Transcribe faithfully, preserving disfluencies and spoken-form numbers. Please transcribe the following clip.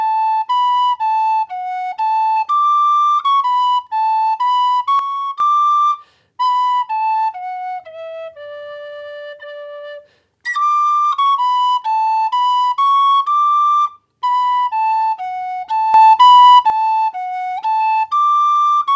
(no speech)